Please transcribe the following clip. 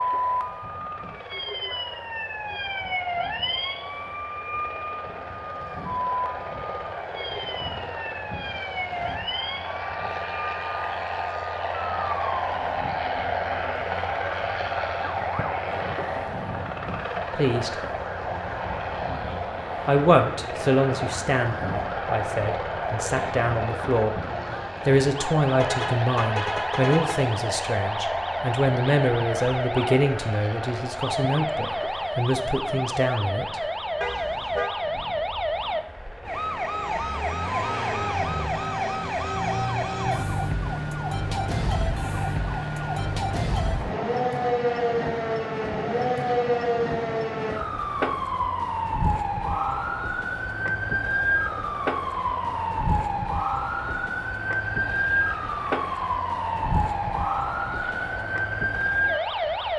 Pleased. I won't, so long as you stand there, I said, and sat down on the floor. There is a twilight of the mind, when all things are strange, and when the memory is only beginning to know that it has got a notebook, and must put things down in it.